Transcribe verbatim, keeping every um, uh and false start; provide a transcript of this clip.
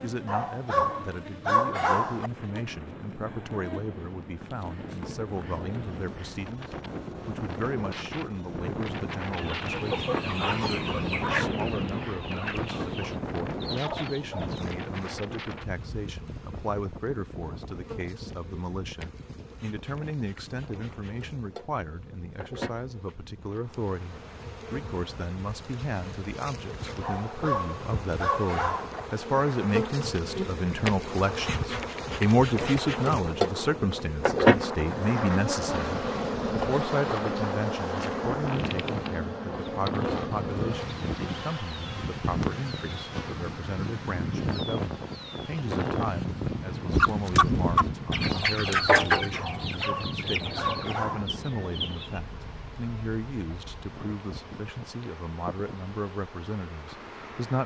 is it not evident that a degree of local information and preparatory labor would be found in several volumes of their proceedings, which would very much shorten the labors of the general legislature and render it a much smaller number of members sufficient for? The observations made on the subject of taxation apply with greater force to the case of the militia. In determining the extent of information required in the exercise of a particular authority, recourse then must be had to the objects within the purview of that authority, as far as it may consist of internal collections. A more diffusive knowledge of the circumstances of the state may be necessary. The foresight of the convention has accordingly taken care that the progress of population may be accompanied with the proper increase of the representative branch of the government. Changes of time, as was formerly remarked on the comparative situation in the different states, will have an assimilating effect. Here used to prove the sufficiency of a moderate number of representatives does not